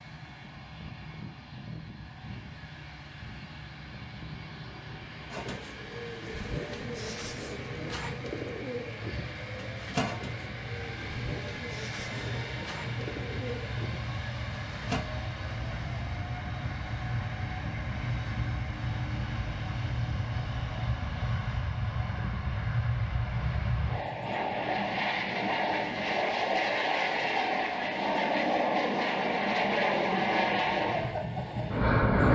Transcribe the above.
(no speech)